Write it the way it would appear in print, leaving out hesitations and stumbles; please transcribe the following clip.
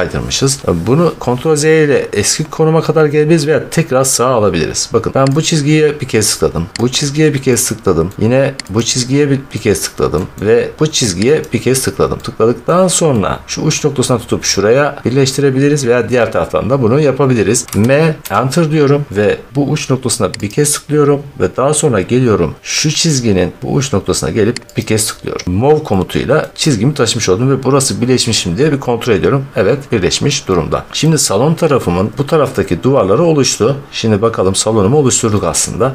kaydırmışız. Bunu Ctrl-Z ile eski konuma kadar gelebiliriz veya tekrar sağa alabiliriz. Bakın ben bu çizgiye bir kez tıkladım. Bu çizgiye bir kez tıkladım. Yine bu çizgiye bir kez tıkladım ve bu çizgiye bir kez tıkladım. Tıkladıktan sonra şu uç noktasına tutup şuraya birleştirebiliriz veya diğer taraftan da bunu yapabiliriz. Enter diyorum ve bu uç noktasına bir kez tıklıyorum ve daha sonra geliyorum şu çizginin bu uç noktasına gelip bir kez tıklıyorum. Move komutuyla çizgimi taşımış oldum ve burası birleşmiş mi diye bir kontrol ediyorum. Evet, birleşmiş durumda. Şimdi salon tarafımın bu taraftaki duvarları oluştu. Şimdi bakalım salonumu oluşturduk aslında.